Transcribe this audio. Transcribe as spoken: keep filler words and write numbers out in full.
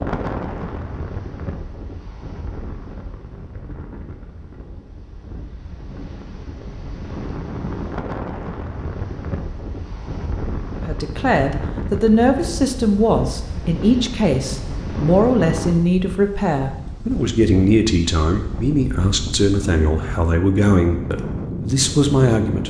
Declared that the nervous system was, in each case, more or less in need of repair. When it was getting near tea time, Mimi asked Sir Nathaniel how they were going, but this was my argument.